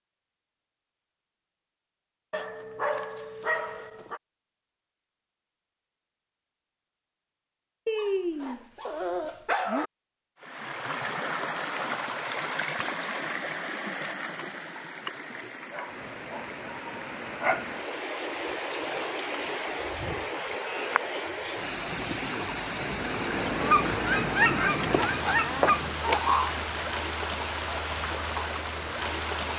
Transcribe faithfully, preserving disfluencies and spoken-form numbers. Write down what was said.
(no speech)